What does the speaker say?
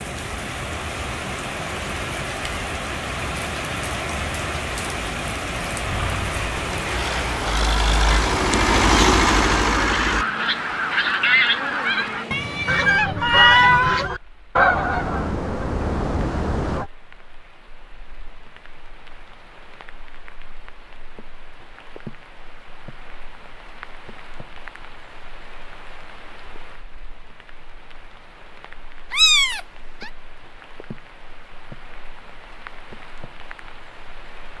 (no speech)